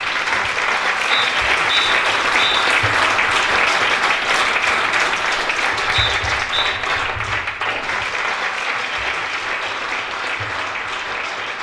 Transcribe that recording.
(no speech)